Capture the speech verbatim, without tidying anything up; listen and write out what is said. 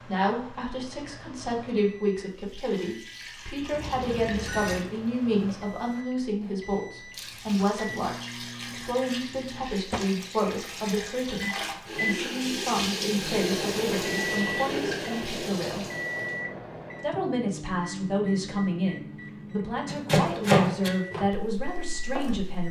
Now, after six consecutive weeks of captivity, Peter had again discovered a new means of unloosing his bolts, and was at large, exploring the tapestry forest of the prison, and singing songs in praise of liberty from cornice and picture rail. Several minutes passed without his coming in. The planter quietly observed that it was rather strange of Henry